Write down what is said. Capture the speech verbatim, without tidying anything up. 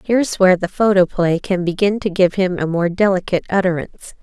Here's where the photoplay can begin to give him a more delicate utterance.